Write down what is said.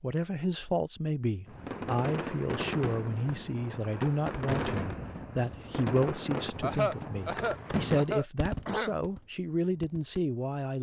Whatever his faults may be, I feel sure when he sees that I do not want him, that he will cease to think of me. He said if that were so, she really didn't see why I